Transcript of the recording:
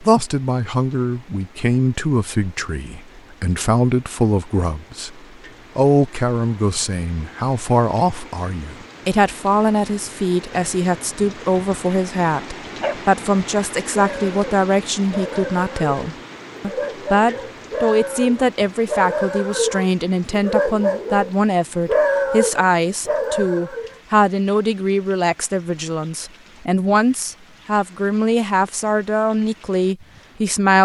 Exhausted by hunger, we came to a fig tree, and found it full of grubs. "O Karam Gosain, how far off are you?" It had fallen at his feet as he had stooped over for his hat, but from just exactly what direction he could not tell. But, though it seemed that every faculty was strained and intent upon that one effort, his eyes, too, had in no degree relaxed their vigilance, and once, half grimly, half sardonically, he smiled